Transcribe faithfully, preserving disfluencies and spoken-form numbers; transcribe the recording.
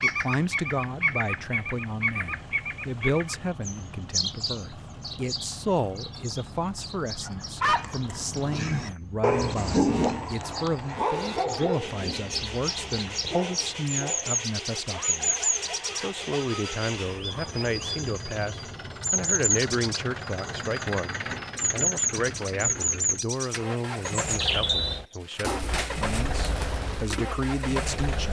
It climbs to God by trampling on man. It builds heaven in contempt of earth. Its soul is a phosphorescence from the slain and rotting body. Its fervent faith vilifies us worse than the total sneer of Mephistopheles. So slowly did time go that half the night seemed to have passed, and I heard a neighboring church clock strike one. And almost directly afterward, the door of the room was opened stealthily and was shut. France has decreed the extinction